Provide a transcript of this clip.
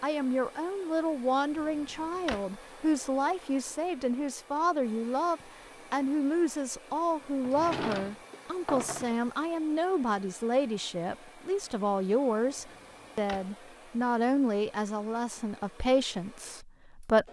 I am your own little wandering child, whose life you saved and whose father you love, and who loses all who love her. Uncle Sam, I am nobody's ladyship, least of all yours," said, not only as a lesson of patience, but